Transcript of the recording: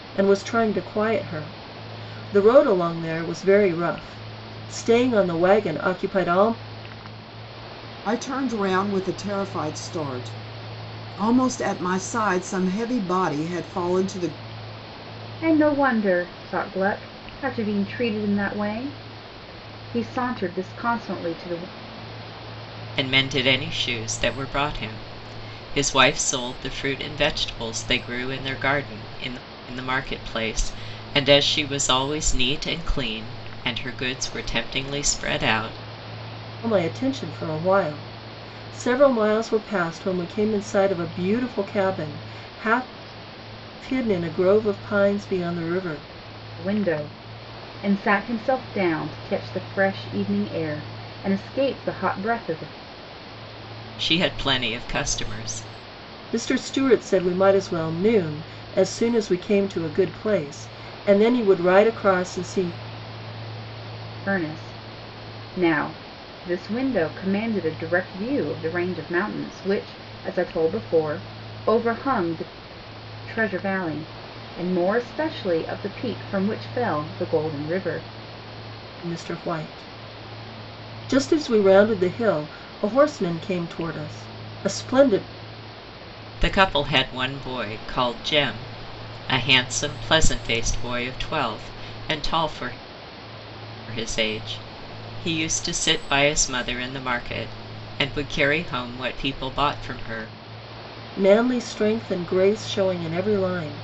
and was trying to quiet her. The road along there was very rough. Staying on the wagon occupied all... I turned around with a terrified start. Almost at my side, some heavy body had fallen to the... And no wonder, thought Gluck, after being treated in that way. He sauntered disconsolately to the... and mended any shoes that were brought him. His wife sold the fruit and vegetables they grew in their garden in the marketplace, and as she was always neat and clean, and her goods were temptingly spread out, my attention for a while. Several miles were passed when we came in sight of a beautiful cabin, half hidden in a grove of pines beyond the river. Window, and sat himself down to catch the fresh evening air and escape the hot breath of it. She had plenty of customers. Mr. Stewart said we might as well noon as soon as we came to a good place, and then he would ride across and see furnace. Now, this window commanded a direct view of the range of mountains which, as I told before, overhung the Treasure Valley, and more especially of the peak from which fell the Golden River. Mr. White. Just as we rounded the hill, a horseman came toward us. A splendid... The couple had one boy called Jem, a handsome, pleasant-faced boy of 12, and tall for his age. He used to sit by his mother in the market, and would carry home what people bought from her. Manly strength and grace showing in every line.